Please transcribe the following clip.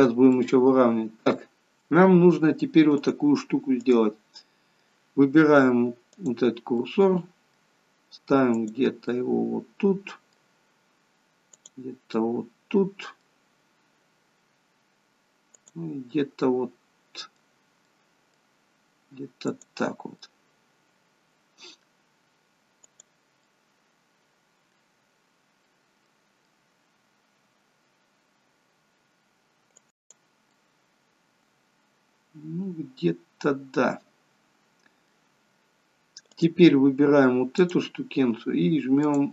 Сейчас будем еще выравнивать. Так, нам нужно теперь вот такую штуку сделать. Выбираем вот этот курсор. Ставим где-то его вот тут. Где-то вот тут. Где-то вот. Где-то так вот. Ну, где-то да. Теперь выбираем вот эту штукенцию и жмем